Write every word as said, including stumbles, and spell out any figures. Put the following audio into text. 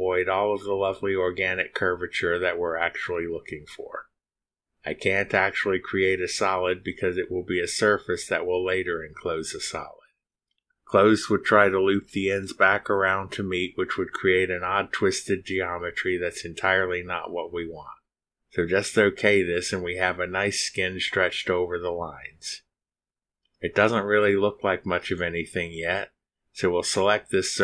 avoid all of the lovely organic curvature that we're actually looking for. I can't actually create a solid because it will be a surface that will later enclose a solid. Closed would try to loop the ends back around to meet, which would create an odd twisted geometry that's entirely not what we want. So just okay this and we have a nice skin stretched over the lines. It doesn't really look like much of anything yet, so we'll select this